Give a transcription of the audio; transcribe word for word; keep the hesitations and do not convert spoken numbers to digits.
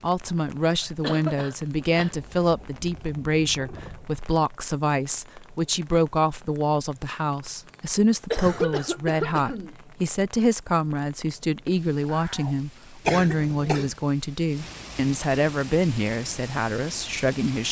Altamont rushed to the windows, and began to fill up the deep embrasure with blocks of ice, which he broke off the walls of the house. As soon as the poker was red hot, he said to his comrades, who stood eagerly watching him, wondering what he was going to do. "No Indians had ever been here," said Hatteras, shrugging his